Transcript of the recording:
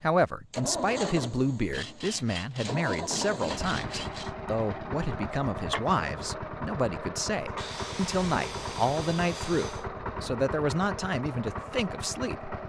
However, in spite of his blue beard, this man had married several times, though what had become of his wives, nobody could say, until night, all the night through, so that there was not time even to think of sleep.